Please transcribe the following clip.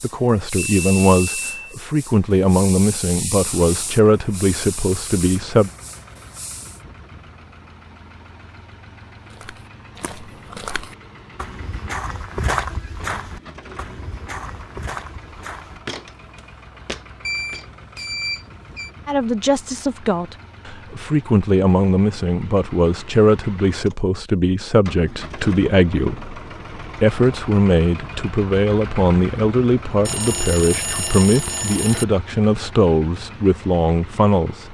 The chorister even was frequently among the missing, but was charitably supposed to be out of the justice of God. Frequently among the missing, but was charitably supposed to be subject to the ague. Efforts were made to prevail upon the elderly part of the parish to permit the introduction of stoves with long funnels.